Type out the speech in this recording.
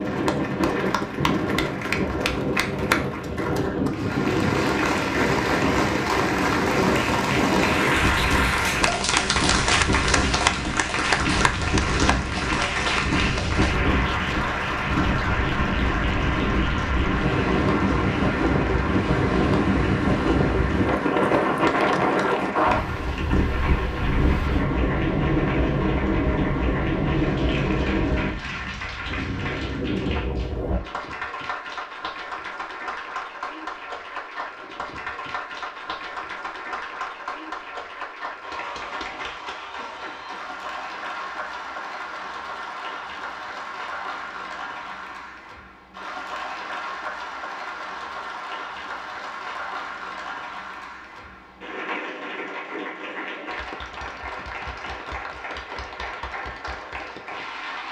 (no speech)